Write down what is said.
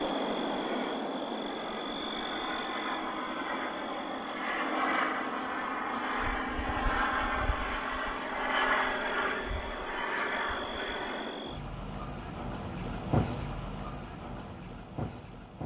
(no speech)